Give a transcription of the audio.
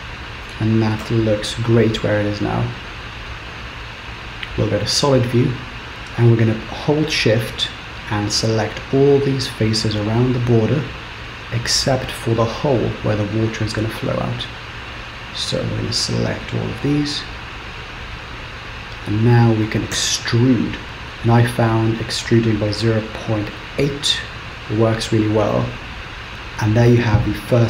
And that looks great where it is now. We'll go to solid view, and we're going to hold shift and select all these faces around the border except for the hole where the water is going to flow out. So we're going to select all of these, and now we can extrude. And I found extruding by 0.8 works really well. And there you have the first